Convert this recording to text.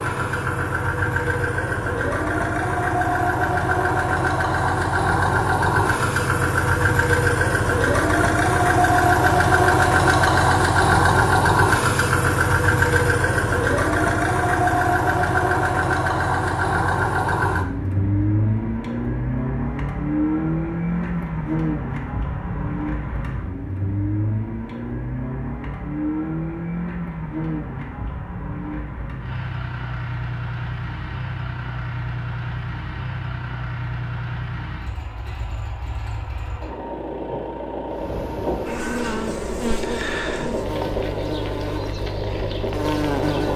(no speech)